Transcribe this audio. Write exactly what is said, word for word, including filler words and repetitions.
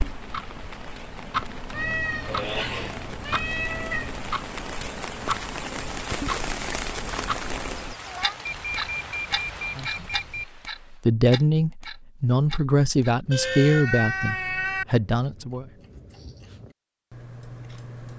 The deadening, non-progressive atmosphere about them had done its work.